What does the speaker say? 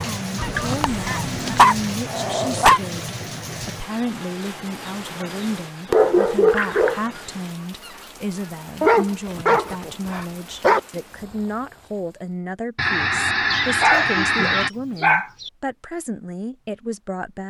and a tall man in which she stood, apparently looking out of a window with her back half-turned. Isabel enjoyed that knowledge. It could not hold another piece was taken to the old woman, but presently it was brought back.